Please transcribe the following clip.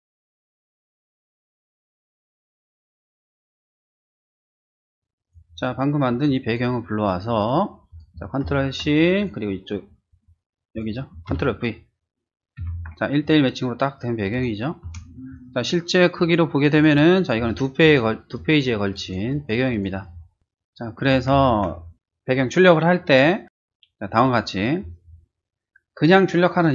자, 방금 만든 이 배경을 불러와서, 자, 컨트롤 C, 그리고 이쪽, 여기죠? 컨트롤 V. 자, 1:1 매칭으로 딱 된 배경이죠? 자, 실제 크기로 보게 되면은, 자, 이거는 두 페이지에 걸친 배경입니다. 자, 그래서 배경 출력을 할 때, 자, 다음과 같이, 그냥 출력하는